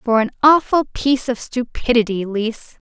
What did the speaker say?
For an awful piece of stupidity, Lise.